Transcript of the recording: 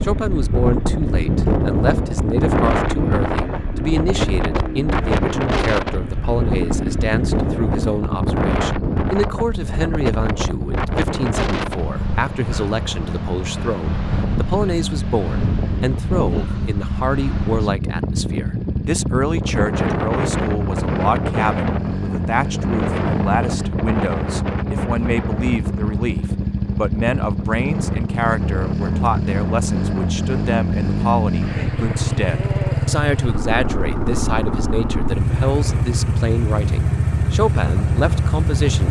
Chopin was born too late and left his native hearth too early to be initiated into the original character of the Polonaise as danced through his own observation. In the court of Henry of Anjou in 1574, after his election to the Polish throne, the Polonaise was born and throve in the hardy, warlike atmosphere. This early church and early school was a log cabin with a thatched roof and latticed windows, if one may believe the relief. But men of brains and character were taught there lessons which stood them and the colony in good stead. Desire to exaggerate this side of his nature that impels this plain writing, Chopin left composition